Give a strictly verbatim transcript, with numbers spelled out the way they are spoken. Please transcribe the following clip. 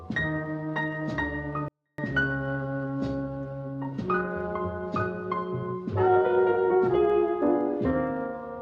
(no speech)